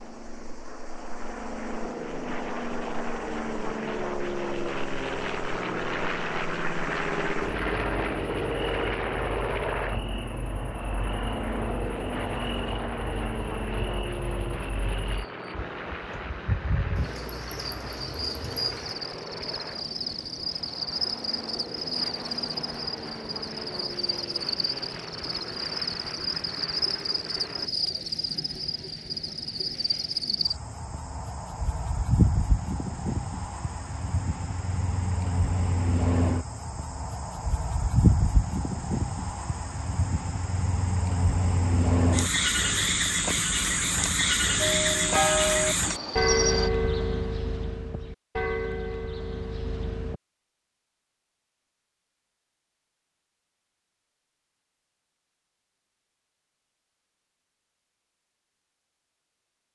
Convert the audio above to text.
(no speech)